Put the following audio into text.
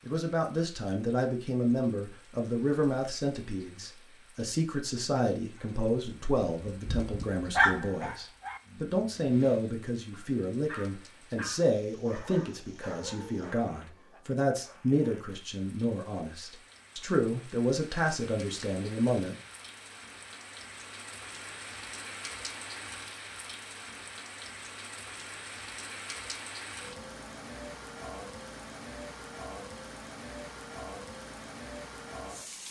It was about this time that I became a member of the Rivermouth Centipedes, a secret society composed of 12 of the Temple Grammar School boys. But don't say no because you fear a licking, and say or think it's because you fear God, for that's neither Christian nor honest. It's true, there was a tacit understanding among them.